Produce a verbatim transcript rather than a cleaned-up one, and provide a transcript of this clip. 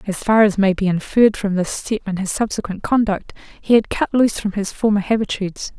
As far as may be inferred from this statement, his subsequent conduct, he had cut loose from his former habitudes,